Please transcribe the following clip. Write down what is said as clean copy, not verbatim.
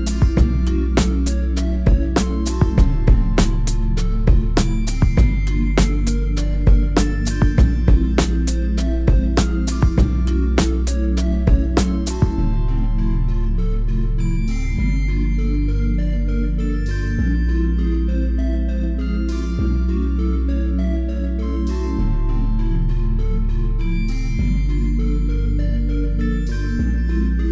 (no speech)